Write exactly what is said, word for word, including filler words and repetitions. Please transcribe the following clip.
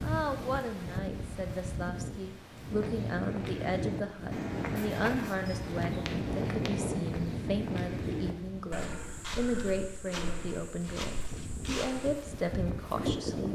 Ah, what a night, said Veslavsky, looking out of the edge of the hut on the unharnessed wagon that could be seen in the faint light of the evening glow in the great frame of the open door. He added, stepping cautiously